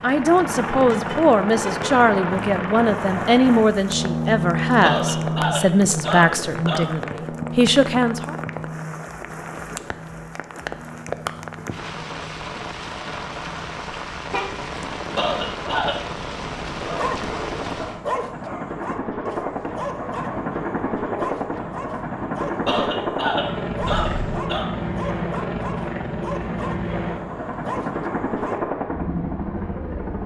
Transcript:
I don't suppose poor Mrs. Charlie will get one of them any more than she ever has, said Mrs. Baxter indignantly. He shook hands hard.